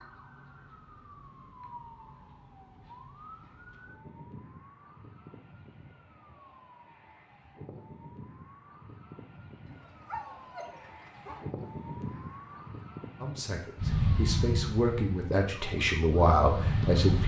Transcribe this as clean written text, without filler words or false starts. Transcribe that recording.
Some seconds, his face working with agitation the while, as if